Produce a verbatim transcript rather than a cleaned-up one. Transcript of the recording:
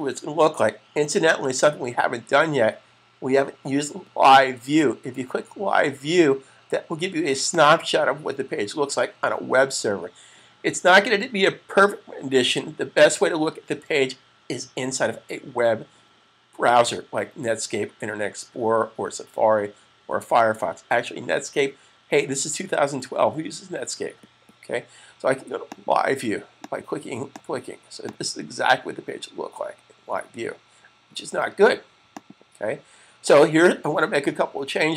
what it's going to look like. Incidentally, something we haven't done yet, we haven't used Live View. If you click Live View, that will give you a snapshot of what the page looks like on a web server. It's not going to be a perfect rendition. The best way to look at the page is inside of a web browser like Netscape, Internet Explorer, or Safari, or Firefox. Actually, Netscape, hey, this is two thousand twelve. Who uses Netscape? Okay, so I can go to Live View by clicking, clicking. So this is exactly what the page will look like in Live View, which is not good. Okay, so here I want to make a couple of changes.